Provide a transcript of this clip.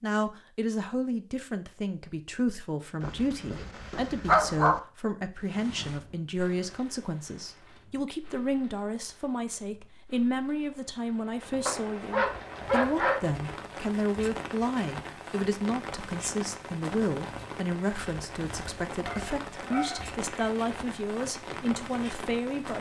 Now, it is a wholly different thing to be truthful from duty, and to be so from apprehension of injurious consequences. You will keep the ring, Doris, for my sake, in memory of the time when I first saw you. In what, then, can their worth lie, if it is not to consist in the will, and in reference to its expected effect? Changed this dull life of yours into one of fairy